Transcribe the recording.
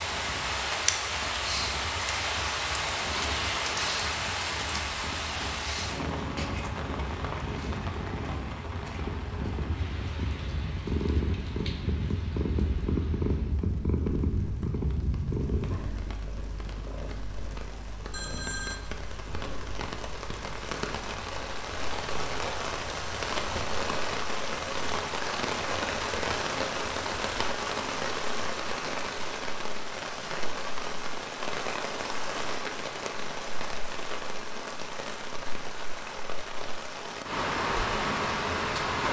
(no speech)